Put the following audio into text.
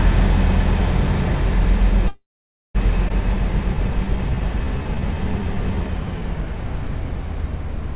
(no speech)